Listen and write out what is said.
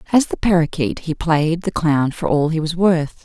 As the parakeet, he played the clown for all he was worth.